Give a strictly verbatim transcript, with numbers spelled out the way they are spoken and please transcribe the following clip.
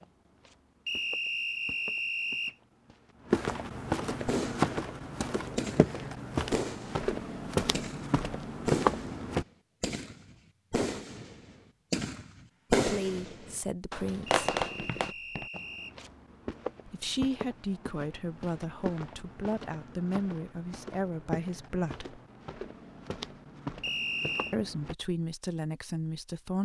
Lady, said the prince. If she had decoyed her brother home to blot out the memory of his error by his blood. The comparison between Mister Lennox and Mister Thorn